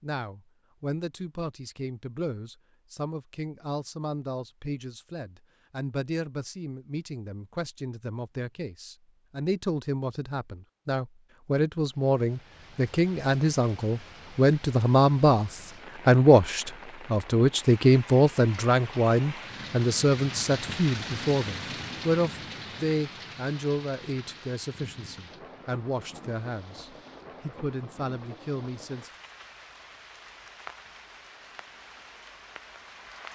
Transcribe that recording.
Now, when the two parties came to blows, some of King Al-Samandal's pages fled, and Badr Basim, meeting them, questioned them of their case, and they told him what had happened. Now, when it was morning, the king and his uncle went to the Hammam bath and washed, after which they came forth and drank wine, and the servants set food before them, whereof they and Jura ate their sufficiency, and washed their hands. He could infallibly kill me, since